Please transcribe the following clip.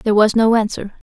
There was no answer.